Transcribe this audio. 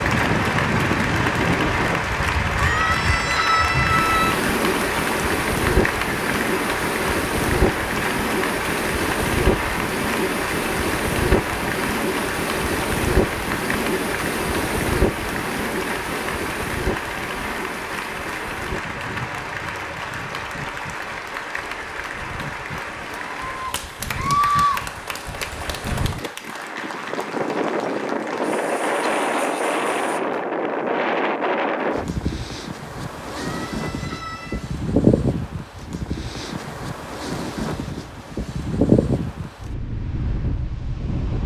(no speech)